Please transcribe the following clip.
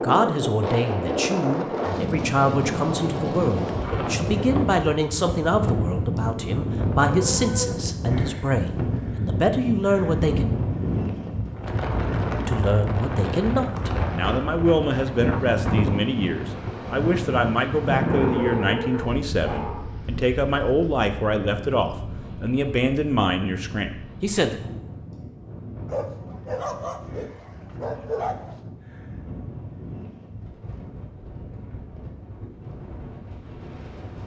God has ordained that you, and every child which comes into the world, should begin by learning something of the world about him by his senses and his brain. And the better you learn what they can, to learn what they cannot. Now that my Wilma has been at rest these many years, I wish that I might go back to the year 1927 and take up my old life where I left it off, in the abandoned mine near Scranton. He said...